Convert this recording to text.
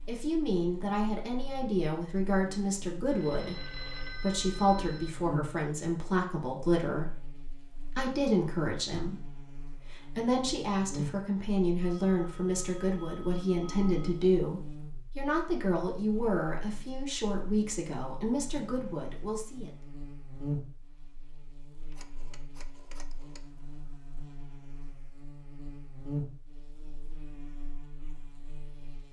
If you mean that I had any idea with regard to Mr. Goodwood, but she faltered before her friend's implacable glitter. I did encourage him. And then she asked if her companion had learned from Mr. Goodwood what he intended to do. You're not the girl you were a few short weeks ago, and Mr. Goodwood will see it.